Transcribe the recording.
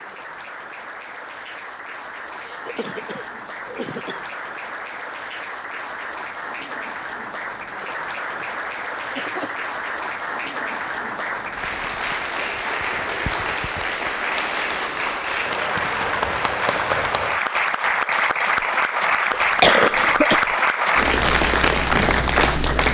(no speech)